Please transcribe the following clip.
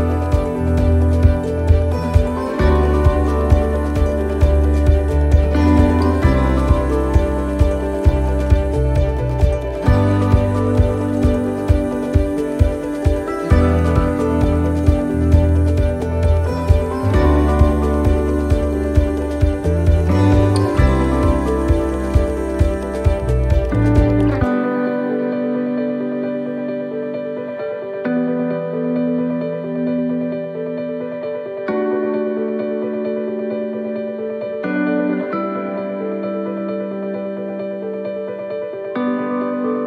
(no speech)